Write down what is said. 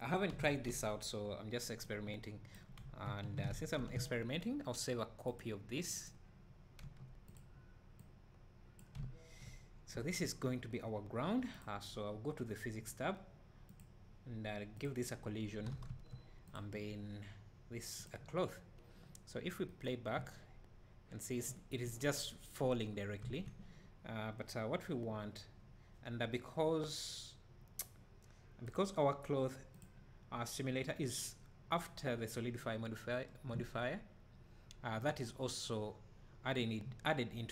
I haven't tried this out, so I'm just experimenting. And since I'm experimenting, I'll save a copy of this. So this is going to be our ground. So I'll go to the physics tab and give this a collision, and then this a cloth. So if we play back and see it is just falling directly, but what we want, and because our cloth simulator is after the solidify modifier, that is also added into